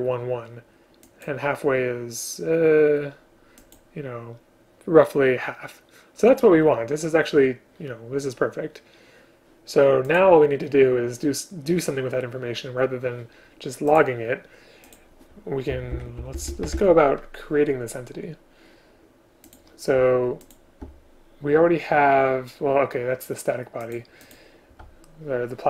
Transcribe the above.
1-1, and halfway is, you know, roughly half. So that's what we want. This is actually, you know, this is perfect. So now all we need to do is do something with that information rather than just logging it. We can, let's go about creating this entity. So we already have, well, okay, that's the static body, the